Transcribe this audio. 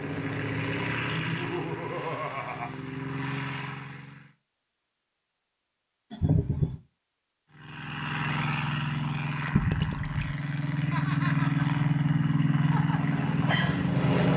(no speech)